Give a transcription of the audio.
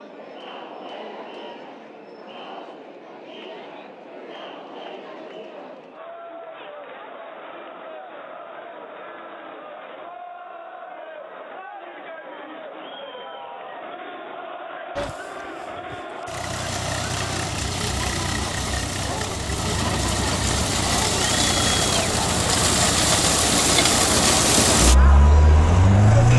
(no speech)